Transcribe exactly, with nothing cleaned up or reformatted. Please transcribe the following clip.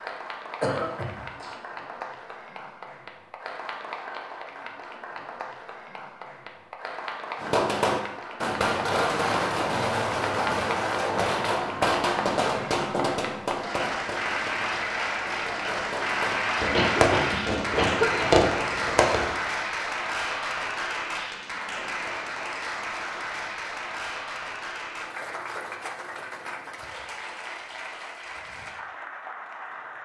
(no speech)